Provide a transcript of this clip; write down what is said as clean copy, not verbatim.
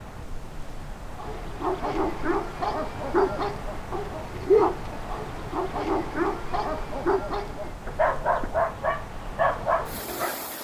(no speech)